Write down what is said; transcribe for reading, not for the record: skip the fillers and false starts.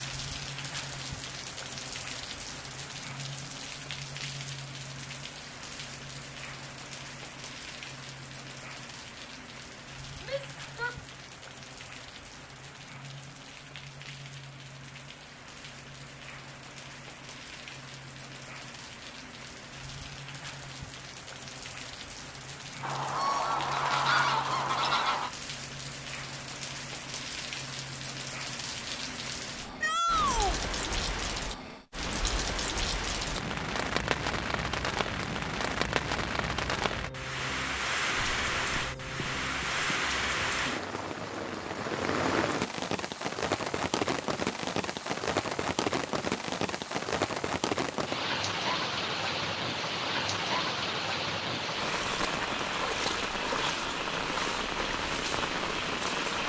(no speech)